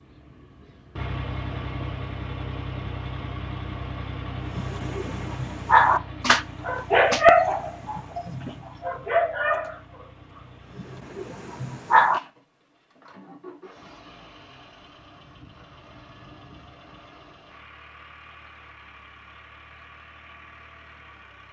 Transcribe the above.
(no speech)